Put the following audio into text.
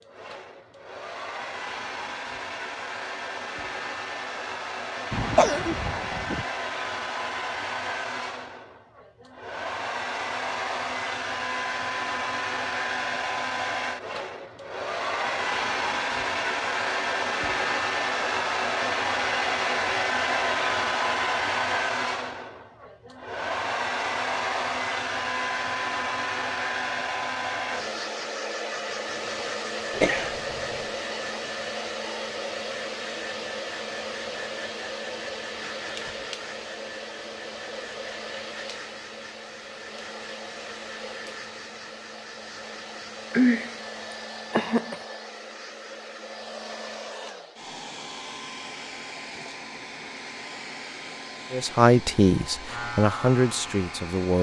High teas on 100 streets of the world.